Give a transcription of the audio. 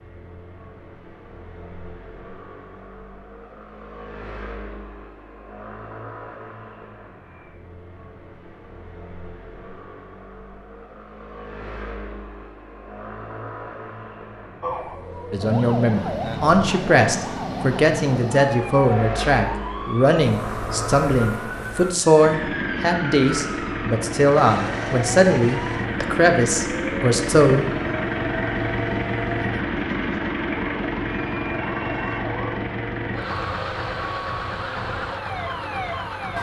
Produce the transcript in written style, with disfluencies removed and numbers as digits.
On your on-chip rest, forgetting the deadly foe on your track, running, stumbling, footsore, half-dazed, but still on, when suddenly, a crevice or stone